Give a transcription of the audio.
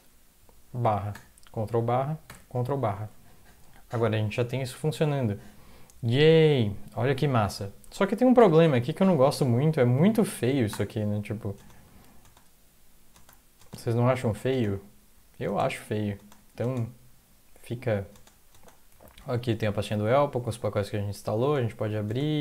barra, Ctrl barra, Ctrl barra. Agora a gente já tem isso funcionando. Yay! Olha que massa. Só que tem um problema aqui que eu não gosto muito, é muito feio isso aqui, né? Tipo, vocês não acham feio? Eu acho feio. Então, fica... Aqui tem a pastinha do Elpo com os pacotes que a gente instalou, a gente pode abrir.